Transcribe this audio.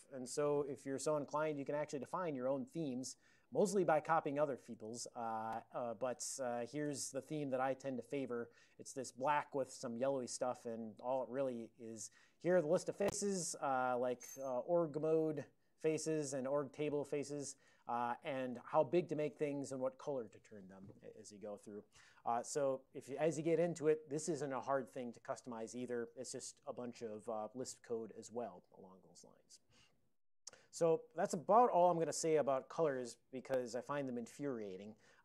And so if you're so inclined, you can actually define your own themes, mostly by copying other people's. But here's the theme that I tend to favor. It's this black with some yellowy stuff, and all it really is, here are the list of faces, like org mode faces and org table faces, and how big to make things and what color to turn them as you go through. So as you get into it, this isn't a hard thing to customize either. It's just a bunch of Lisp code as well along those lines. So that's about all I'm going to say about colors, because I find them infuriating.